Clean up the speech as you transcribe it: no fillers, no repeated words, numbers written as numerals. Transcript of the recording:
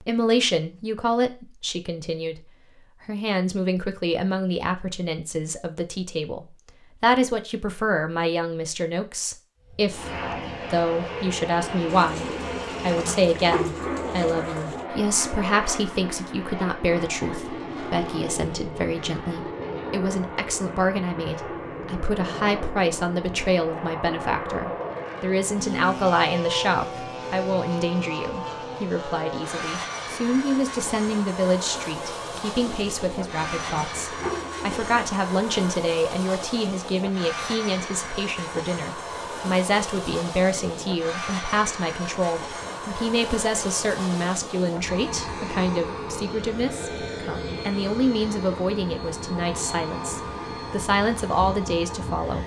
Immolation, you call it? She continued, her hands moving quickly among the appurtenances of the tea table. That is what you prefer, my young Mr. Noakes. If, though, you should ask me why, I would say again, I love you. Yes, perhaps he thinks you could not bear the truth, Becky assented very gently. It was an excellent bargain I made. I put a high price on the betrayal of my benefactor. There isn't an alkali in the shop. I won't endanger you, he replied easily. Soon he was descending the village street, keeping pace with his rapid thoughts. I forgot to have luncheon today, and your tea has given me a keen anticipation for dinner. My zest would be embarrassing to you, and past my control. He may possess a certain masculine trait, a kind of secretiveness, and the only means of avoiding it was tonight's silence. The silence of all the days to follow.